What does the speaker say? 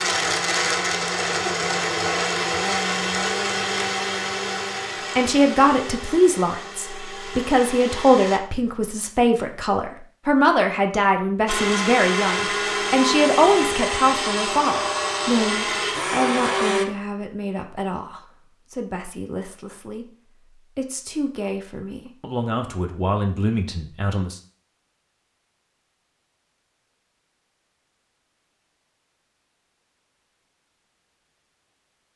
And she had got it to please Lawrence, because he had told her that pink was his favorite color. Her mother had died when Bessie was very young, and she had always kept house for her father. "No, I'm not going to have it made up at all," said Bessie listlessly. "It's too gay for me." Not long afterward, while in Bloomington, out on the